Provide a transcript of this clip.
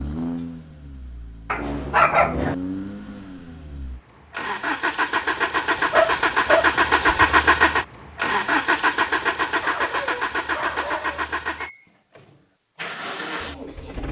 (no speech)